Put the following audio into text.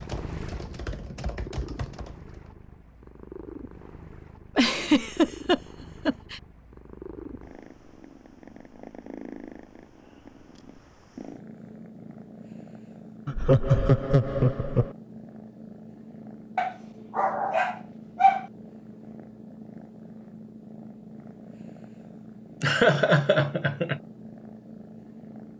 (no speech)